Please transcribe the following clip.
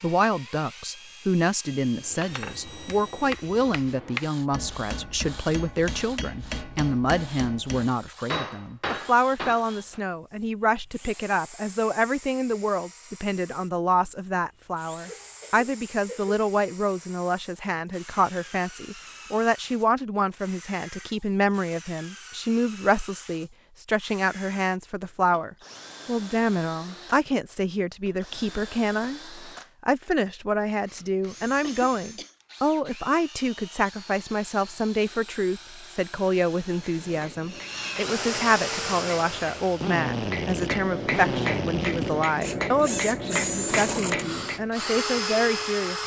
The wild ducks, who nested in the sedges, were quite willing that the young muskrats should play with their children, and the mud hens were not afraid of them. A flower fell on the snow, and he rushed to pick it up, as though everything in the world depended on the loss of that flower. Either because the little white rose in Elisha's hand had caught her fancy, or that she wanted one from his hand to keep in memory of him, she moved restlessly, stretching out her hands for the flower. "Well, damn it all, I can't stay here to be their keeper, can I? I've finished what I had to do, and I'm going. Oh, if I too could sacrifice myself some day for truth," said Kolya with enthusiasm. It was his habit to call Elisha "old man," as a term of affection when he was alive. "No objection to discussing with you, and I say so very seriously.